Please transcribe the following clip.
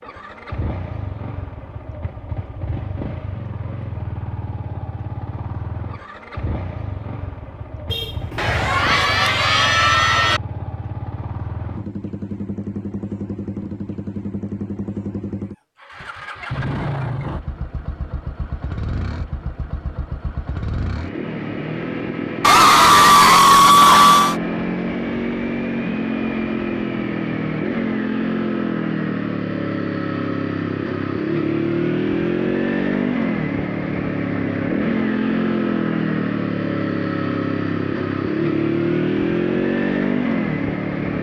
(no speech)